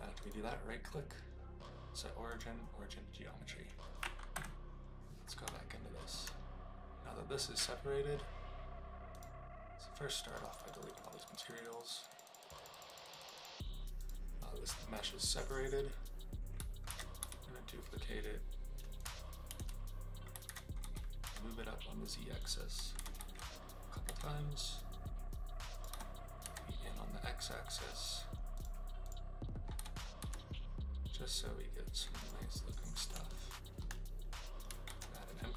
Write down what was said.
After we do that, right click, set origin geometry. Let's go back into this. Now that this is separated, let's first start off by deleting all these materials. Now this mesh is separated, I'm going to duplicate it, move it up on the z-axis a couple times, begin on the x-axis, just so we get some nice looking stuff.